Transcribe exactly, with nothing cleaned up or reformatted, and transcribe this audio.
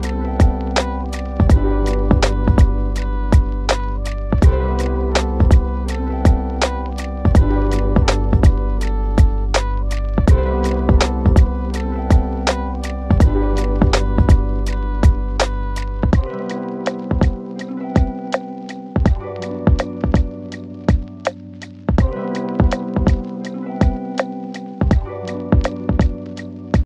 (no speech)